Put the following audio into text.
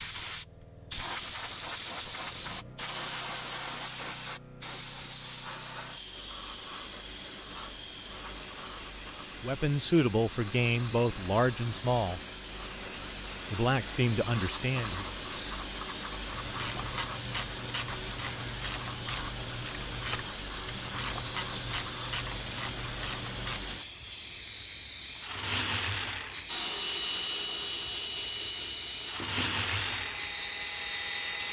Weapons suitable for game both large and small. The blacks seem to understand.